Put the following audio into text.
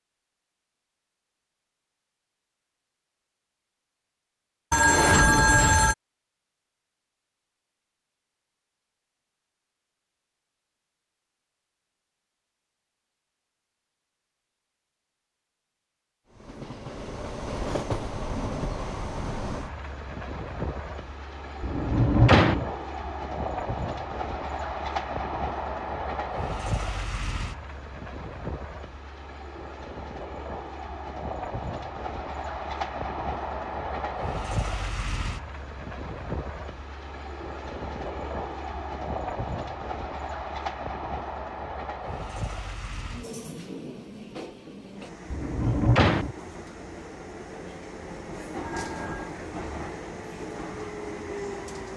(no speech)